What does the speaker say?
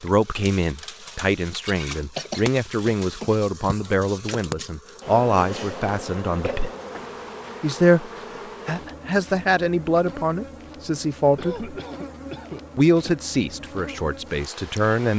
The rope came in, tight and strained, and ring after ring was coiled upon the barrel of the windlass, and all eyes were fastened on the pit. Has the hat any blood upon it?" Sissy faltered. Wheels had ceased for a short space to turn, and